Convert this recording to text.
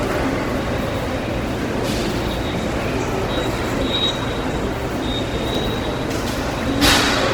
(no speech)